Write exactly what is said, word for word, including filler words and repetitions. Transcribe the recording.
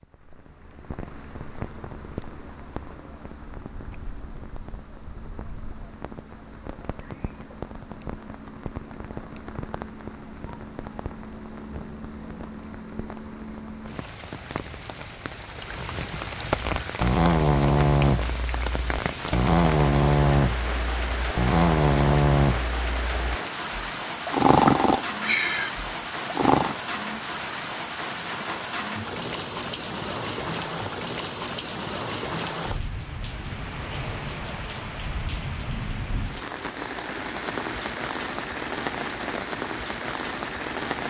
(no speech)